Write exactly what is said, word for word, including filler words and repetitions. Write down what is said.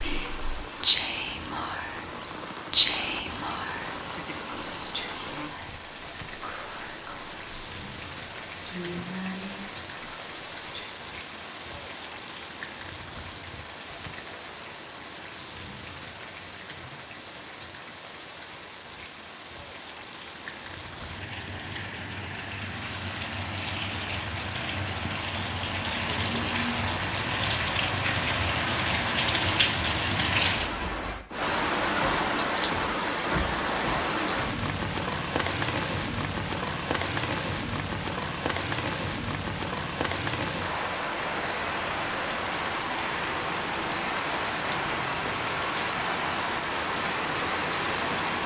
(no speech)